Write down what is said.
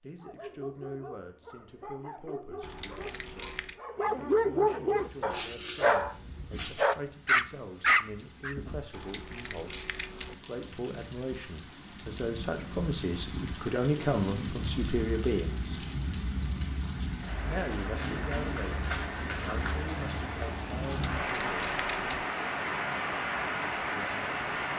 These extraordinary words seemed to fill the paupers with rapture. The emotions of joy and love they prostrated themselves in an irrepressible impulse of grateful admiration, as though such promises could only come from superior beings. "Now you must sit down again. Uncle must have played hard and hard work," said the Prince,